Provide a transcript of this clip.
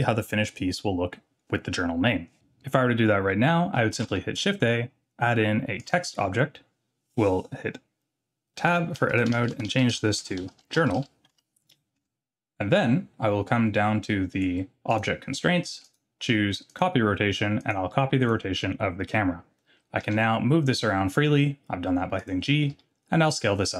how the finished piece will look with the journal name. If I were to do that right now, I would simply hit Shift-A, add in a text object. We'll hit Tab for edit mode and change this to journal. And then I will come down to the object constraints, choose copy rotation, and I'll copy the rotation of the camera. I can now move this around freely. I've done that by hitting G, and I'll scale this up